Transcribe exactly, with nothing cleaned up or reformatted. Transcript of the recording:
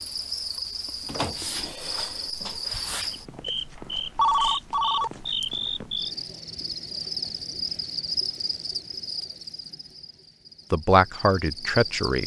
The black-hearted treachery